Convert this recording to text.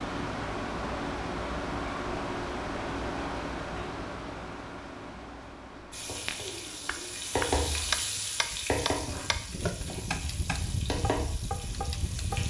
(no speech)